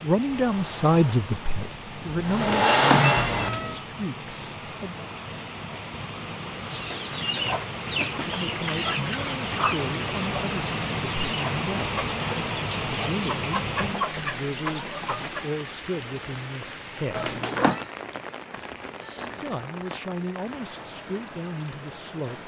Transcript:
Running down the sides of the pit were a number of streaks of making the light more or less clear on the other side of the pit as well. Presumably an observer sat or stood within this pit. The sun was shining almost straight down into the slope